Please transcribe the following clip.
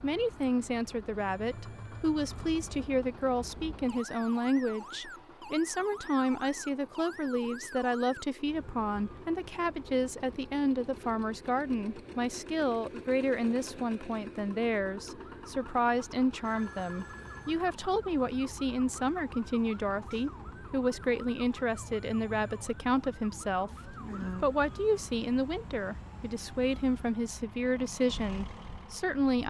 "Many things," answered the rabbit, who was pleased to hear the girl speak in his own language. "In summertime I see the clover leaves that I love to feed upon, and the cabbages at the end of the farmer's garden. My skill, greater in this one point than theirs, surprised and charmed them." "You have told me what you see in summer," continued Dorothy, who was greatly interested in the rabbit's account of himself. "But what do you see in the winter?" To dissuade him from his severe decision. "Certainly